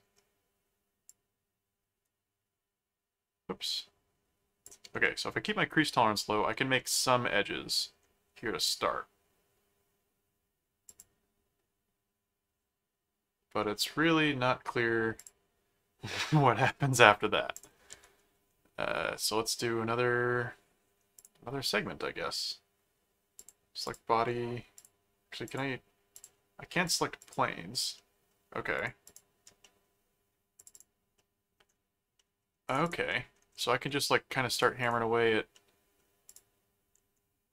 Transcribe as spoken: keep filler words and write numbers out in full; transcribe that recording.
Oops. Okay, so if I keep my crease tolerance low, I can make some edges here to start. But it's really not clear what happens after that. Uh, so let's do another another segment, I guess. Select body. Actually, can I... I can't select planes. Okay. Okay. So I can just, like, kind of start hammering away at